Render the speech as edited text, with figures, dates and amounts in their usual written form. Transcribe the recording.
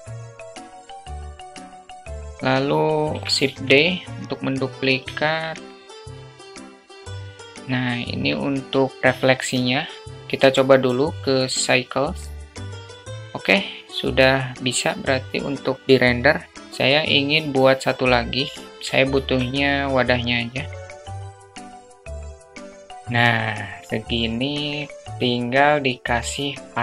Lalu Shift D untuk menduplikat. Nah, ini untuk refleksinya. Kita coba dulu ke cycle. Oke, sudah bisa berarti untuk di render. Saya ingin buat satu lagi. Saya butuhnya wadahnya aja. Nah, segini tinggal dikasih